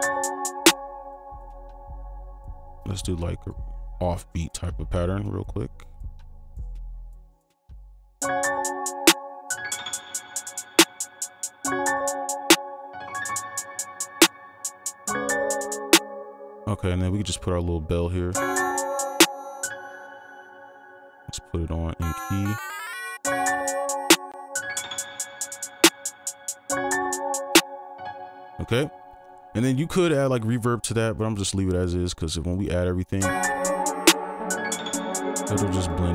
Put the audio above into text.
Let's do like an offbeat type of pattern real quick. Okay, and then we can just put our little bell here. Let's put it on in key. Okay, and then you could add like reverb to that, but I'm just leave it as is because when we add everything, it'll just blend